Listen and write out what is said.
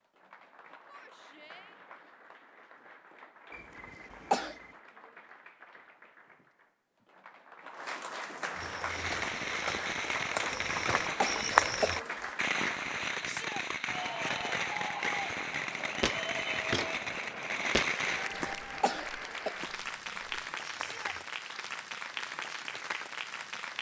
(no speech)